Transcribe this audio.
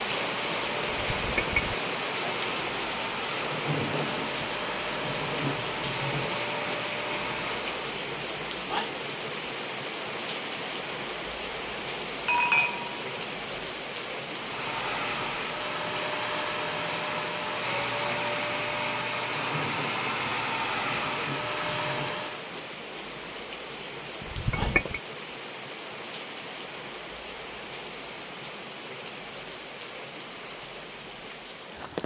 (no speech)